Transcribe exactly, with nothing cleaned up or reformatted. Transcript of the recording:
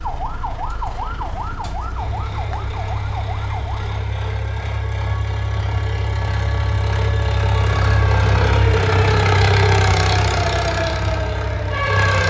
(no speech)